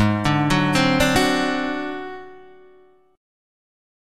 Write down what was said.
(no speech)